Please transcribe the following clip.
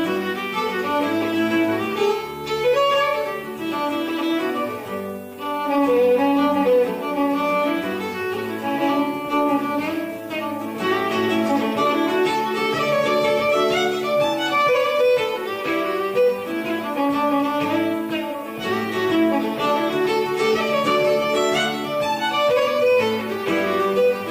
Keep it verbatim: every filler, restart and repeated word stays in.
(no speech)